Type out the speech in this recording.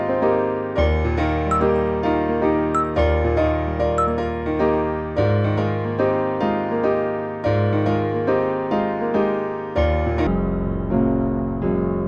(no speech)